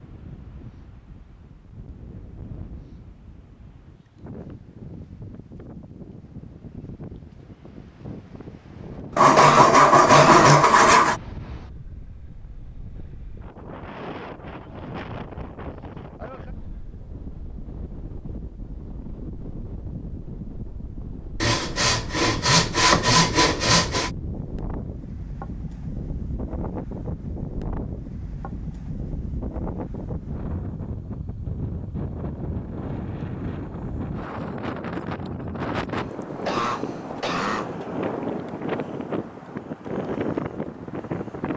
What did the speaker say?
(no speech)